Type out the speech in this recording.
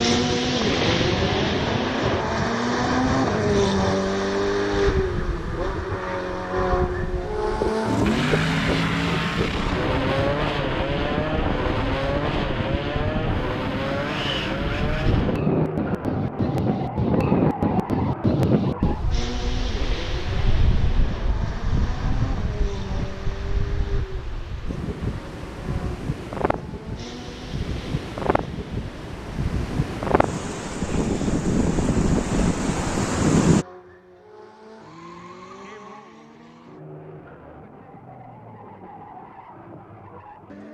(no speech)